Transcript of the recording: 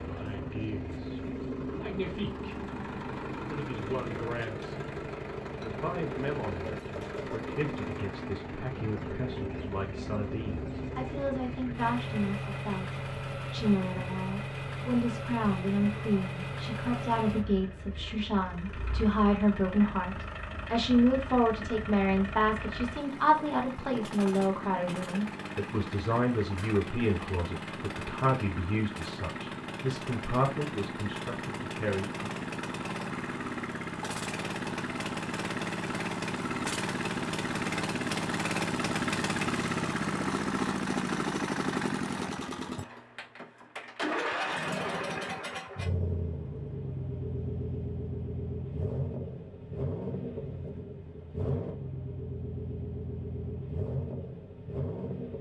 Magnifique. Look at these one grabs. Revived memories were tempted against this packing of passengers like sardines. I feel as I think Faustina felt. She knew it all. When discrowned and unclean, she crept out of the gates of Shushan to hide her broken heart. As she moved forward to take Marion's basket, she seemed oddly out of place in the low, crowded room. It was designed as a European closet, but could hardly be used as such. This compartment was constructed to carry...